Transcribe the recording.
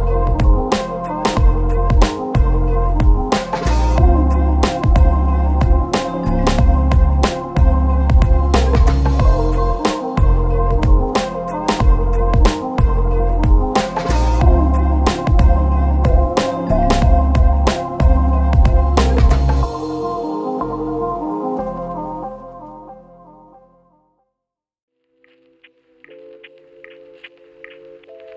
(no speech)